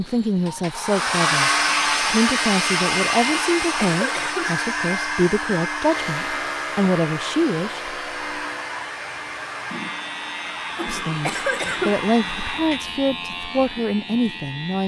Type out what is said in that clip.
thinking herself so clever, came to fancy that whatever seemed to her must of course be the correct judgment, and whatever she wished. But at length her parents feared to thwart her in anything, knowing